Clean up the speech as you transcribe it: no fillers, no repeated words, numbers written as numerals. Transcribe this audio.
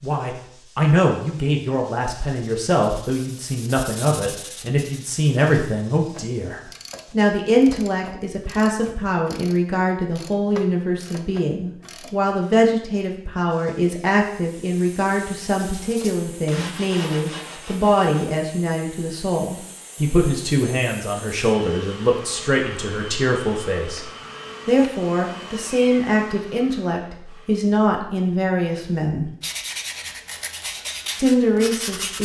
Why, I know you gave your last penny yourself, though you'd seen nothing of it, and if you'd seen everything, oh dear. Now the intellect is a passive power in regard to the whole universe of being, while the vegetative power is active in regard to some particular thing, namely, the body as united to the soul. He put his 2 hands on her shoulders and looked straight into her tearful face. Therefore, the same active intellect is not in various men. Tyndaresis